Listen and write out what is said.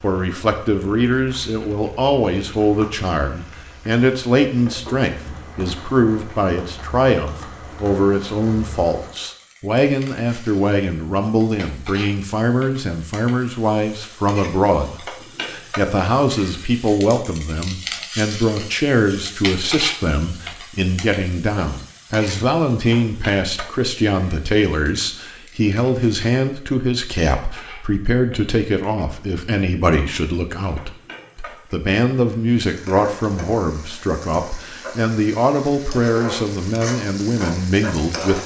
For reflective readers, it will always hold a charm, and its latent strength is proved by its triumph over its own faults. Wagon after wagon rumbled in, bringing farmers and farmers' wives from abroad. At the houses, people welcomed them and brought chairs to assist them in getting down. As Valentine passed Christian the tailor's, he held his hand to his cap, prepared to take it off if anybody should look out. The band of music brought from Horb struck up, and the audible prayers of the men and women mingled with